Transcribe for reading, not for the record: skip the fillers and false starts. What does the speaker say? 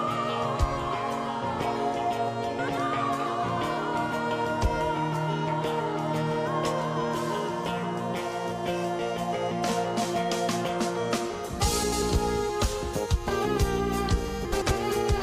(no speech)